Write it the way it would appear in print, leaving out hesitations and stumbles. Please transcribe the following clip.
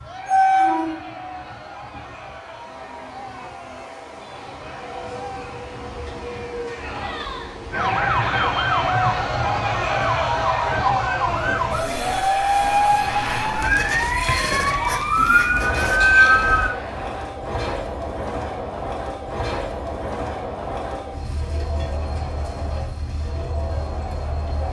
(no speech)